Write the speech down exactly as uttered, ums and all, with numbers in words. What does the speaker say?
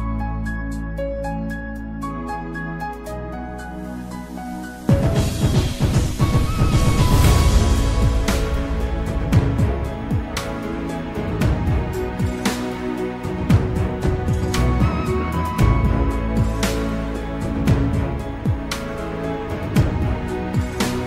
(no speech)